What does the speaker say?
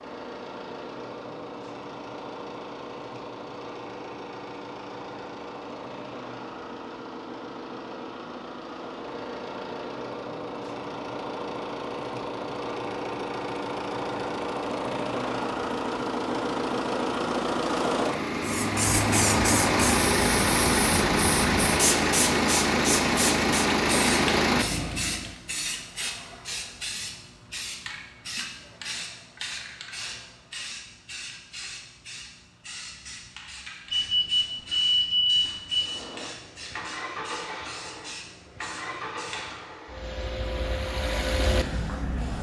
(no speech)